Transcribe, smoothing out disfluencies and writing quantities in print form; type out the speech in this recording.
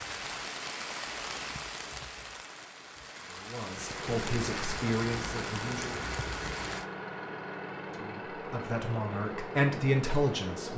Was told his experience of the usual of that monarch, and the intelligence